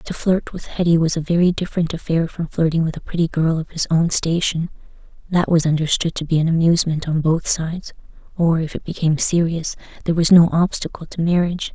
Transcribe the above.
To flirt with Hetty was a very different affair from flirting with a pretty girl of his own station. That was understood to be an amusement on both sides, or if it became serious, there was no obstacle to marriage.